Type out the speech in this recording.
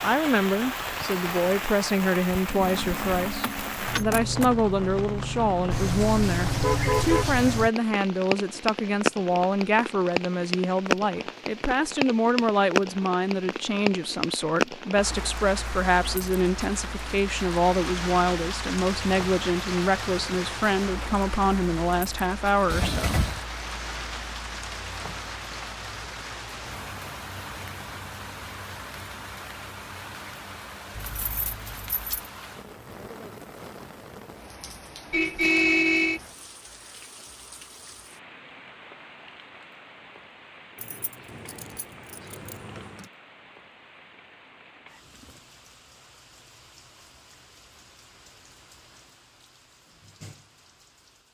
I remember, said the boy, pressing her to him twice or thrice, that I snuggled under a little shawl and it was warm there. 2 friends read the handbill as it stuck against the wall, and Gaffer read them as he held the light. It passed into Mortimer Lightwood's mind that a change of some sort, best expressed perhaps as an intensification of all that was wildest and most negligent and reckless in his friend, had come upon him in the last half hour or so.